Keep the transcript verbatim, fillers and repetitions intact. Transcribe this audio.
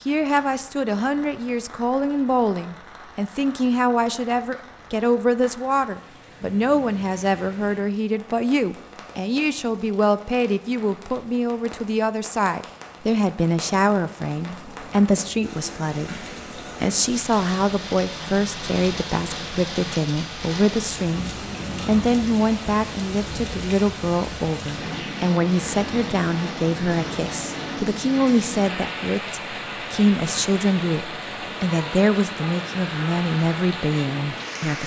Here have I stood a hundred years calling and bawling, and thinking how I should ever get over this water, but no one has ever heard or heeded but you, and you shall be well paid if you will put me over to the other side." There had been a shower of rain, and the street was flooded, and she saw how the boy first carried the basket with the dinner over the stream, and then he went back and lifted the little girl over, and when he set her down he gave her a kiss. But the king only said that wit came as children grew, and that there was the making of a man in every being.